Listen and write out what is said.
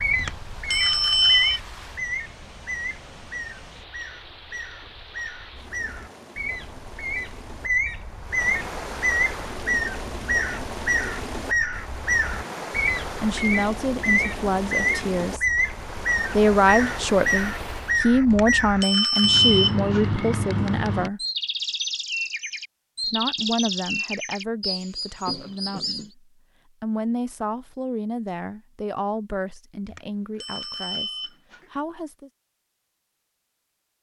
And she melted into floods of tears. They arrived shortly, he more charming and she more repulsive than ever. Not one of them had ever gained the top of the mountain, and when they saw Florina there, they all burst into angry outcries. How has this